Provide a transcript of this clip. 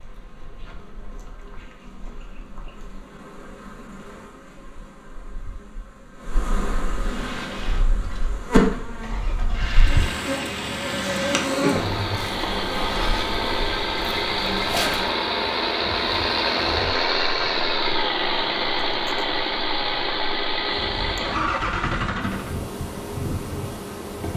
(no speech)